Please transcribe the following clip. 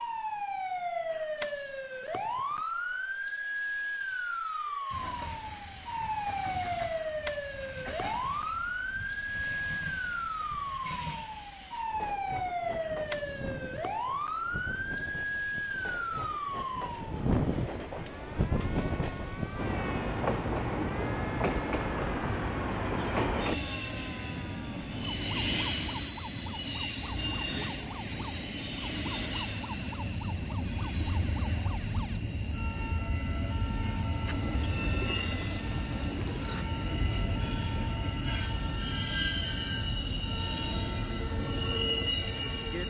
(no speech)